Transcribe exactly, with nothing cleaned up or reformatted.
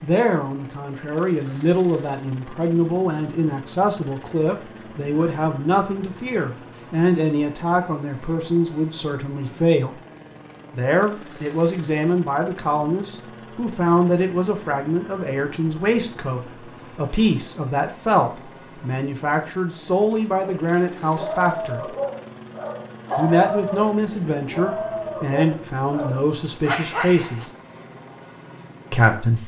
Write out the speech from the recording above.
There, on the contrary, in the middle of that impregnable and inaccessible cliff, they would have nothing to fear, and any attack on their persons would certainly fail. There it was examined by the colonists, who found that it was a fragment of Ayrton's waistcoat, a piece of that felt manufactured solely by the Granite House factory. He met with no misadventure, and found no suspicious traces. "Captain,"